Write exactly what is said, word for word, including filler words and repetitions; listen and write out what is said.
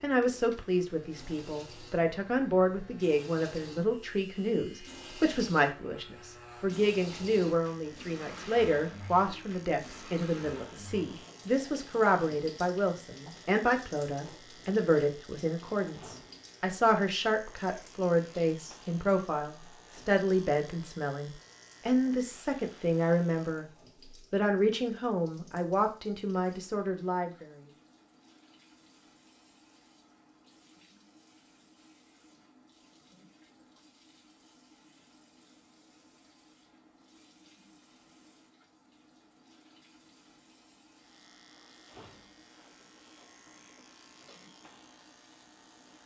and I was so pleased with these people that I took on board with the gig one of their little tree canoes, which was my foolishness, for gig and canoe were only three nights later washed from the decks into the middle of the sea. This was corroborated by Wilson and by Clodagh, and the verdict was in accordance. I saw her sharp-cut, florid face, in profile, steadily bent and smelling. And the second thing I remember, that on reaching home I walked into my disordered library.